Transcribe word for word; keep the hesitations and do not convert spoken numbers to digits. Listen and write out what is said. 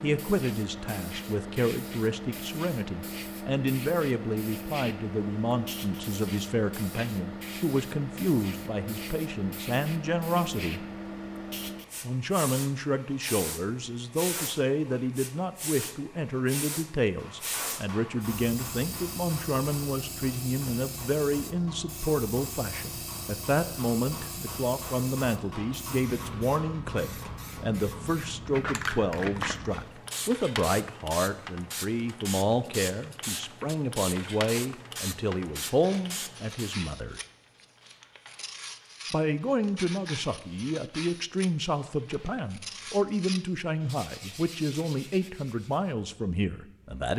He acquitted his task with characteristic serenity, and invariably replied to the remonstrances of his fair companion, who was confused by his patience and generosity. Von Charman shrugged his shoulders, as though to say that he did not wish to enter into details, and Richard began to think that Moncharmin was treating him in a very insupportable fashion. At that moment, the clock on the mantelpiece gave its warning click, and the first stroke of twelve struck. With a bright heart and free from all care, he sprang upon his way until he was home at his mother's. By going to Nagasaki at the extreme south of Japan, or even to Shanghai, which is only eight hundred miles from here, and that